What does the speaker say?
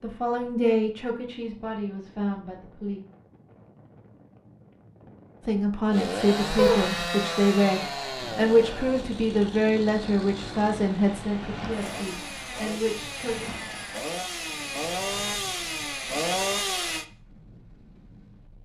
The following day, Chokichi's body was found by the police. Thing upon it stayed the paper, which they read, and which proved to be the very letter which Sazen had sent to PSC, and which Chokichi